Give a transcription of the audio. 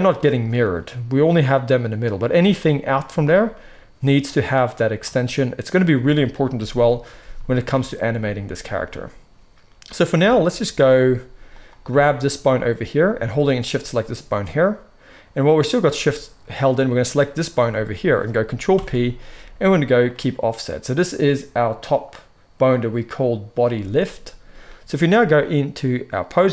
not getting mirrored. We only have them in the middle, but anything out from there needs to have that extension. It's going to be really important as well when it comes to animating this character. So for now, let's just go grab this bone over here and holding in shift select this bone here. And while we've still got shift held in, we're going to select this bone over here and go Control P, and we're going to go keep offset. So this is our top bone that we call body lift. So if we now go into our pose